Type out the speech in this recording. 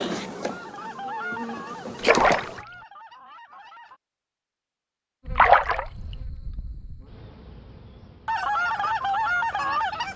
(no speech)